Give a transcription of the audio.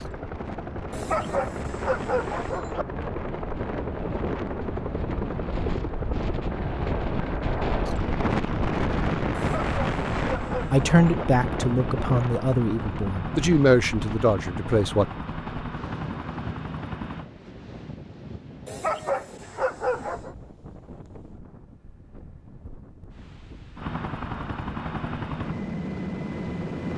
I turned it back to look upon the other Evilborn. The Jew motioned to the Dodger to place what...